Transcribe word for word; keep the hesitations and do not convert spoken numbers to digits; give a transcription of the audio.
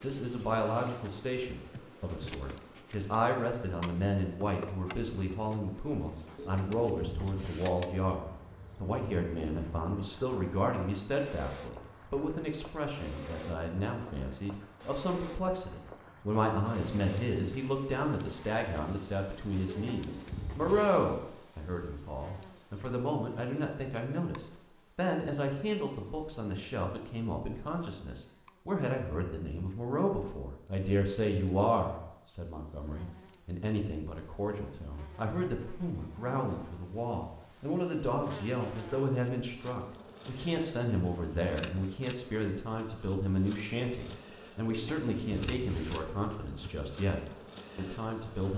This is a biological station, of a sort. His eye rested on the men in white who were busily hauling the puma on rollers towards the walled yard. The white-haired man, I found, was still regarding me steadfastly, but with an expression, as I now fancied, of some perplexity. When my eyes met his, he looked down at the staghound that sat between his knees. "Moreau!" I heard him call, and for the moment I do not think I noticed. Then, as I handled the books on the shelf, it came up in consciousness. Where had I heard the name of Moreau before? "I dare say you are," said Montgomery, in anything but a cordial tone. I heard the puma growling through the wall, and one of the dogs yelped as though it had been struck. "We can't send him over there, and we can't spare the time to build him a new shanty, and we certainly can't take him into our confidence just yet. The time to build